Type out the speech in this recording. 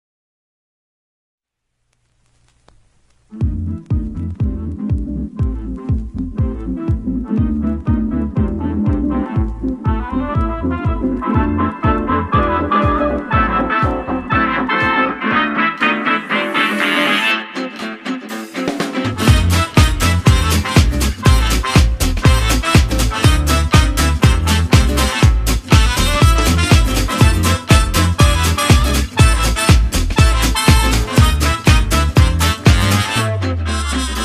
(no speech)